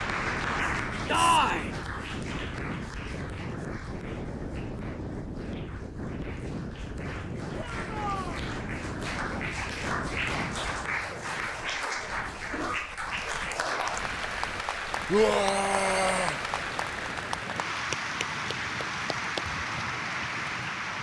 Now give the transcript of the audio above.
Die! Whoa!